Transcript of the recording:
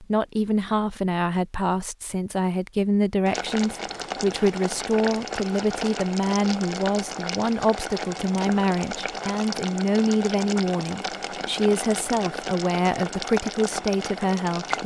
Not even half an hour had passed since I had given the directions which would restore to liberty the man who was the one obstacle to my marriage, and in no need of any warning. She is herself aware of the critical state of her health,